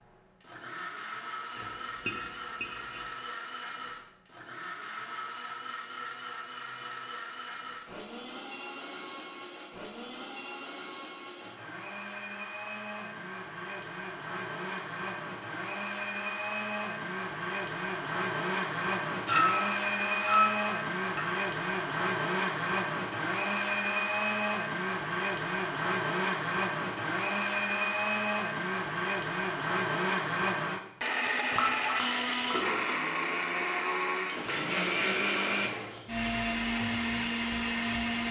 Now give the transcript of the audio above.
(no speech)